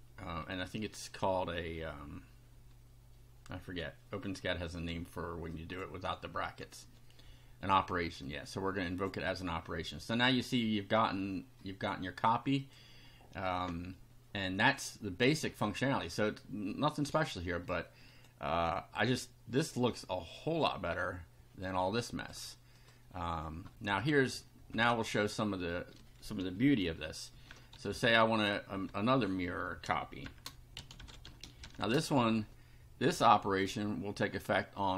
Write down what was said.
and I think it's called a, I forget, OpenSCAD has a name for when you do it without the brackets. An operation, yeah. So we're going to invoke it as an operation. So now you see you've gotten your copy, and that's the basic functionality. So it's nothing special here, but this looks a whole lot better than all this mess. Now we'll show some of the beauty of this. So say I want another mirror copy. Now this operation will take effect on